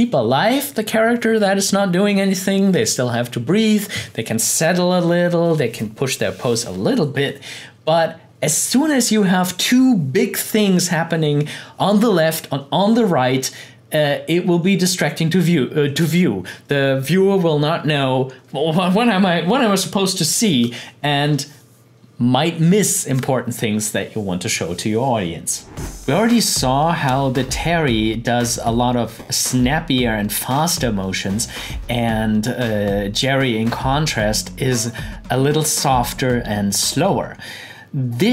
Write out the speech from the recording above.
keep alive the character that is not doing anything. They still have to breathe. They can settle a little. They can push their pose a little bit. But as soon as you have two big things happening on the left and on the right, it will be distracting to view. The viewer will not know, well, what am I supposed to see, and might miss important things that you want to show to your audience. We already saw how the Terry does a lot of snappier and faster motions, and Jerry, in contrast, is a little softer and slower. This